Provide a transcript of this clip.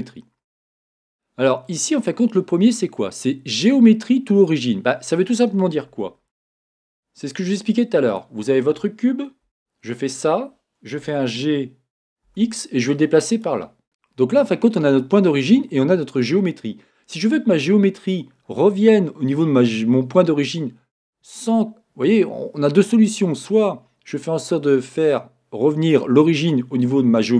géométrie. Alors ici, en fin de compte, le premier, c'est quoi? C'est géométrie to origin. Ça veut tout simplement dire quoi? C'est ce que je vous expliquais tout à l'heure. Vous avez votre cube, je fais ça, je fais un G, X, et je vais le déplacer par là. Donc là, en fin de compte, on a notre point d'origine et on a notre géométrie. Si je veux que ma géométrie revienne au niveau de mon point d'origine sans... Vous voyez, on a deux solutions. Soit je fais en sorte de faire revenir l'origine au niveau de ma géométrie,